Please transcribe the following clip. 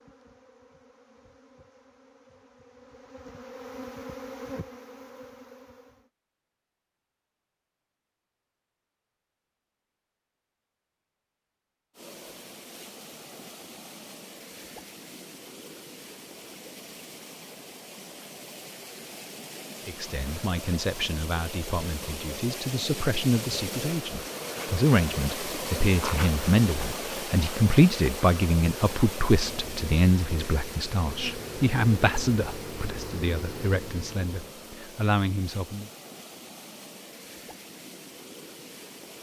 Extend my conception of our departmental duties to the suppression of the secret agent. His arrangement appeared to him commendable, and he completed it by giving an upward twist to the ends of his black moustache. "The ambassador," protested the other, erect and slender, allowing himself